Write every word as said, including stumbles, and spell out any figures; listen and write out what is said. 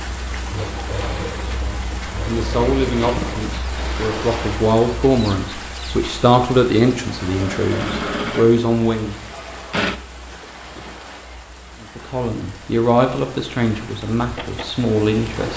And the soul is an occupant for a flock of wild cormorants, which, startled at the entrance of the intruders, rose on wing. The colony, the arrival of the stranger was a matter of small interest